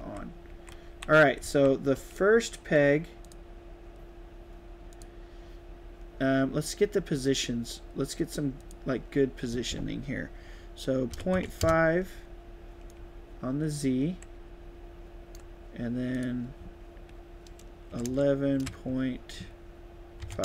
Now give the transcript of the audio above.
on. Alright, so the first peg, let's get the positions. Let's get some like good positioning here. So 0.5 on the Z, and then 11.5